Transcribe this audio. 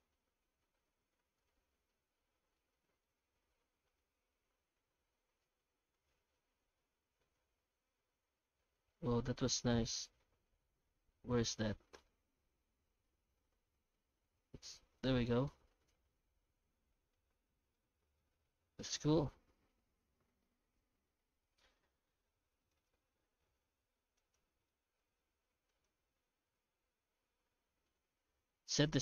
Oh, that was nice. Where's that? There we go. That's cool. Set the